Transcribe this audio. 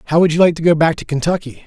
How would you like to go back to Kentucky?